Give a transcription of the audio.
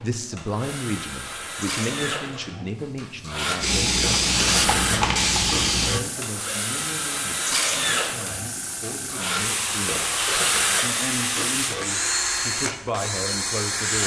This sublime regiment, which an Englishman should never mention without and pushed by her and closed the door.